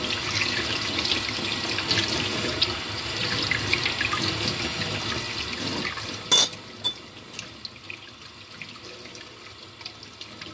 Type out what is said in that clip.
(no speech)